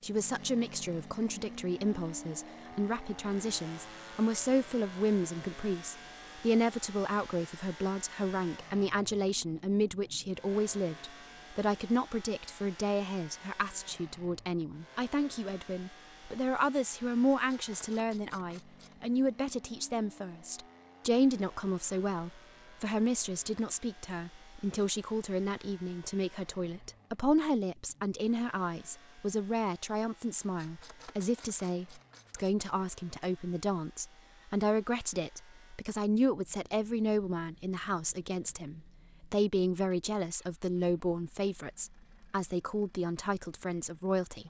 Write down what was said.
She was such a mixture of contradictory impulses and rapid transitions, and was so full of whims and caprice, the inevitable outgrowth of her blood, her rank, and the adulation amid which she had always lived, that I could not predict for a day ahead her attitude toward anyone. "I thank you, Edwin, but there are others who are more anxious to learn than I, and you had better teach them first." Jane did not come off so well, for her mistress did not speak to her until she called her in that evening to make her toilet. Upon her lips and in her eyes was a rare, triumphant smile, as if to say, "I was going to ask him to open the dance, and I regretted it, because I knew it would set every nobleman in the house against him, they being very jealous of the low-born favourites," as they called the untitled friends of royalty.